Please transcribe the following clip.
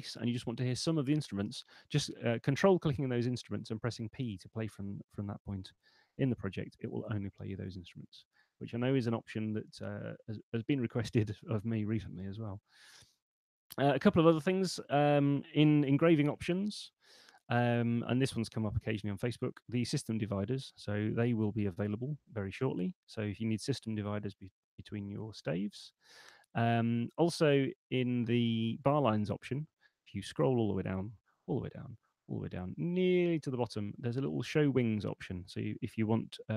and you just want to hear some of the instruments, just control clicking those instruments and pressing P to play from that point in the project. It will only play you those instruments, which I know is an option that has been requested of me recently as well. A couple of other things in engraving options, and this one's come up occasionally on Facebook, the system dividers. So they will be available very shortly. So if you need system dividers between your staves. Also in the bar lines option, if you scroll all the way down, nearly to the bottom, there's a little show wings option. So if you want